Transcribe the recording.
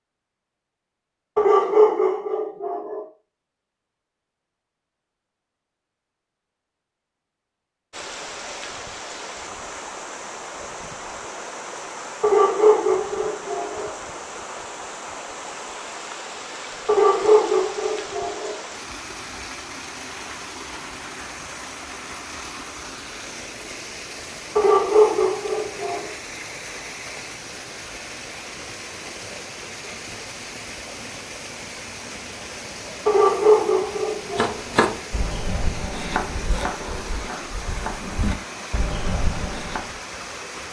(no speech)